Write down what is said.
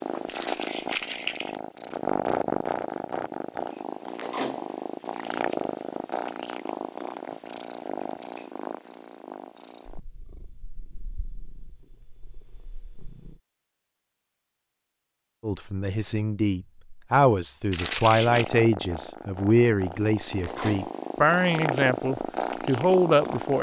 From the hissing deep, hours through the twilight ages of weary Glacier Creek. Inspiring example to hold up before